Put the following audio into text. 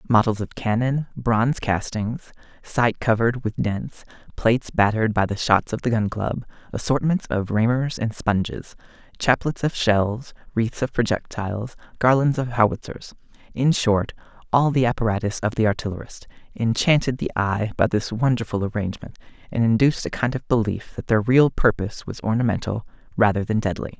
Models of cannon, bronze castings, sight covered with dents, plates battered by the shots of the gun club, assortments of ramers and sponges, chaplets of shells, wreaths of projectiles, garlands of howitzers. In short, all the apparatus of the artillerist, enchanted the eye by this wonderful arrangement, and induced a kind of belief that their real purpose was ornamental rather than deadly.